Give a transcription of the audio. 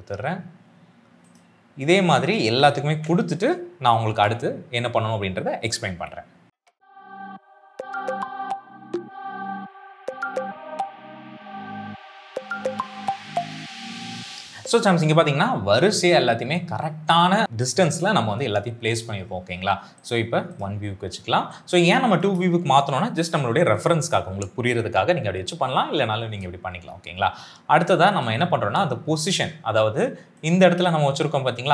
கொடுத்துறேன். இதே மாதிரி எல்லாத்துக்குமே கொடுத்துட்டு நான் உங்களுக்கு அடுத்து என்ன பண்ணணும் அப்படின்றத எக்ஸ்பிளைன் பண்றேன். ஸோ சாம்ஸ் இங்கே பார்த்தீங்கன்னா வரிசையாக எல்லாத்தையுமே கரெக்டான டிஸ்டன்ஸில் நம்ம வந்து எல்லாத்தையும் பிளேஸ் பண்ணியிருப்போம். ஓகேங்களா? ஸோ இப்போ 1 வியூக்கு வச்சுக்கலாம். ஸோ ஏன் நம்ம 2 வியூக்கு மாற்றணும்னா ஜஸ்ட் நம்மளுடைய ரெஃபரன்ஸ்க்காக, உங்களுக்கு புரியறதுக்காக நீங்கள் அப்படி வச்சு பண்ணலாம், இல்லைனாலும் நீங்கள் இப்படி பண்ணிக்கலாம். ஓகேங்களா? அடுத்ததாக நம்ம என்ன பண்ணுறோம்னா அந்த பொசிஷன், அதாவது இந்த இடத்துல நம்ம வச்சுருக்கோம் பார்த்தீங்களா,